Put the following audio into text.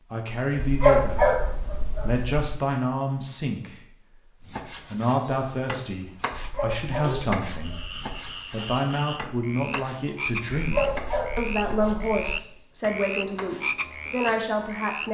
I carry thee thither, let just thine arms sink, and art thou thirsty, I should have something, but thy mouth would not like it to drink. That low horse, said Wakel to Luke, then I shall perhaps